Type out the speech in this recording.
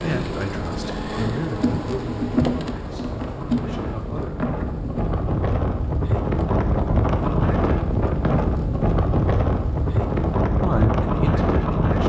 And I trust